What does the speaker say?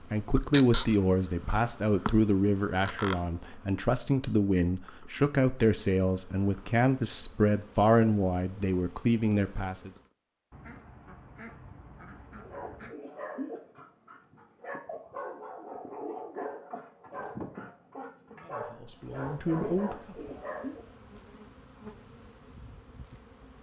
And quickly with the oars they passed out through the river Acheron, and trusting to the wind, shook out their sails, and with canvas spread far and wide they were cleaving their passage. The house belonged to an old couple.